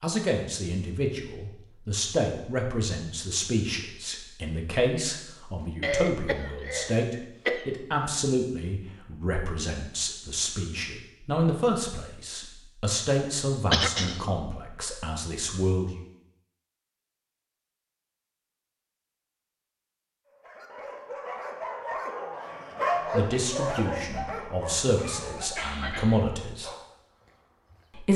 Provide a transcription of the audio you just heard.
As against the individual, the state represents the species. In the case of the utopian world state, it absolutely represents the species. Now, in the first place, a state so vast and complex as this world the distribution of services and commodities.